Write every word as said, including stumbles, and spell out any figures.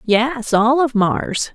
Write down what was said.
Yes, all of Mars.